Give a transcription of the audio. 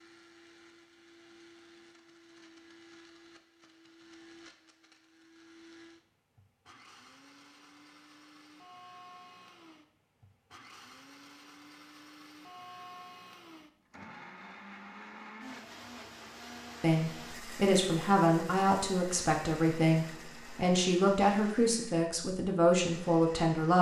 It is from heaven, I ought to expect everything. And she looked at her crucifix with a devotion full of tender love.